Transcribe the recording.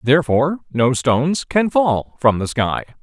Therefore, no stones can fall from the sky.